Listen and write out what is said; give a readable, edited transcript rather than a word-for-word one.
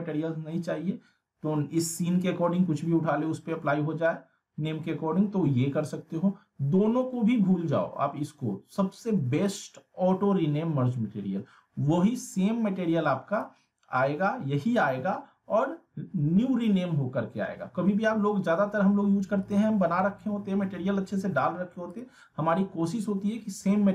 Material नहीं चाहिए तो इस सीन के अकॉर्डिंग कुछ भी उठा ले, उस पर अप्लाई हो जाए नेम के अकॉर्डिंग, तो ये कर सकते हो। दोनों को भी भूल जाओ आप, इसको सबसे बेस्ट ऑटो रीनेम मर्ज मटेरियल, वही सेम मटेरियल आपका आएगा, यही आएगा और न्यू रीनेम होकर के आएगा। कभी भी आप लोग, ज्यादातर हम लोग यूज करते हैं, हम बना रखे होते हैं मटेरियल, अच्छे से डाल रखे होते हैं, हमारी कोशिश होती है कि सेम